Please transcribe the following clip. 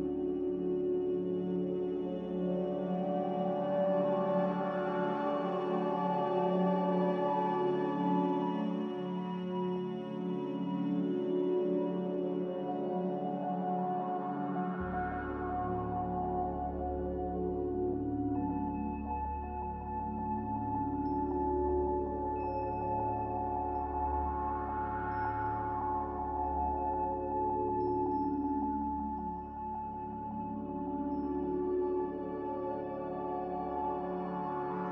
(no speech)